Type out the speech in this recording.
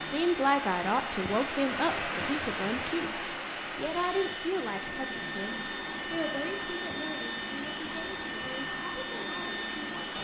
Seemed like I'd ought to woke him up so he could run too. Yet I didn't feel like touching him. For a very secret motive,